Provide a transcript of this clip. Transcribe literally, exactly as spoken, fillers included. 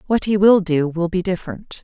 What he will do will be different.